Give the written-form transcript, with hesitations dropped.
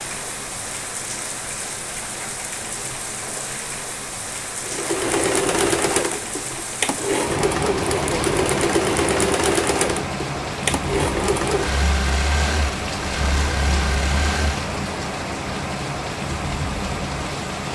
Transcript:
(no speech)